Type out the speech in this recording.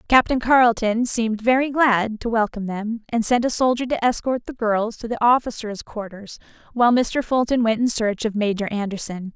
Captain Carleton seemed very glad to welcome them, and sent a soldier to escort the girls to the officers' quarters, while Mr. Fulton went in search of Major Anderson.